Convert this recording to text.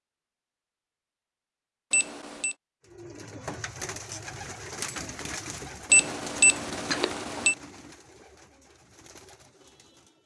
(no speech)